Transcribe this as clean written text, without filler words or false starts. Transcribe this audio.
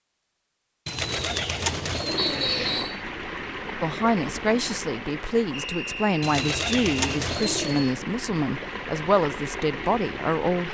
Your Highness graciously be pleased to explain why this Jew, this Christian, and this Mussulman, as well as this dead body, are all